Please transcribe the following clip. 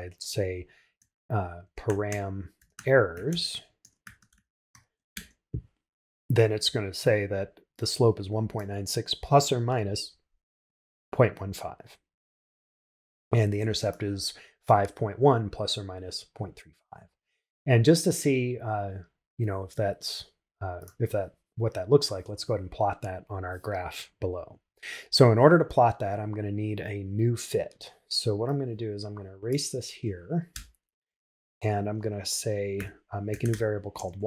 I'd say param errors, then it's going to say that the slope is 1.96 plus or minus 0.15. And the intercept is 5.1 plus or minus 0.35. And just to see, you know, if that's what that looks like, let's go ahead and plot that on our graph below. So in order to plot that, I'm going to need a new fit. So what I'm going to do is I'm going to erase this here, and I'm going to say, make a new variable called